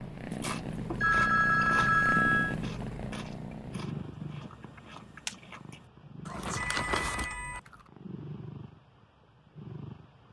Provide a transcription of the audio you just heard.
(no speech)